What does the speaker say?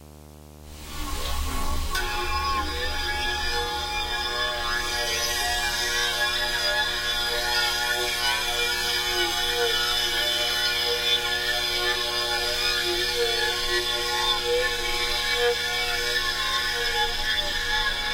(no speech)